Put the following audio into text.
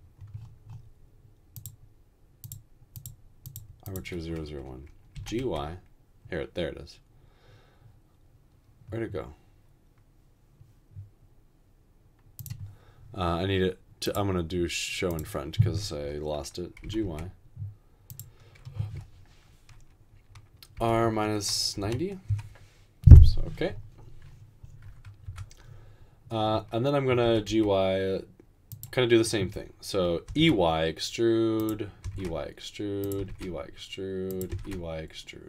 Armature 001. GY. Here, there it is. Where'd it go? I need it to, I'm gonna do show in front because I lost it. GY. R minus 90. Oops, okay. And then I'm gonna GY kind of do the same thing. So EY extrude, EY extrude, EY extrude, EY extrude.